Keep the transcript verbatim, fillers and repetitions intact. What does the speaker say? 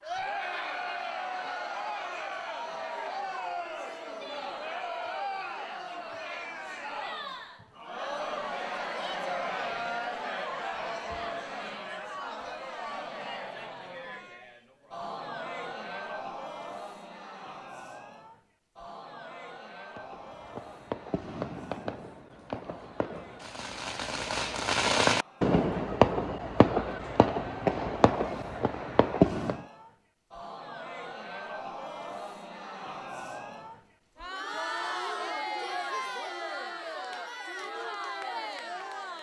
(no speech)